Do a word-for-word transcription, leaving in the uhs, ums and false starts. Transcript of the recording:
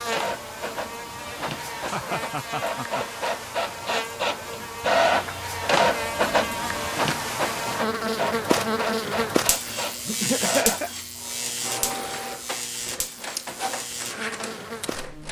(no speech)